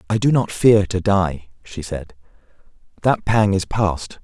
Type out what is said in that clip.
"I do not fear to die," she said. "That pang is past.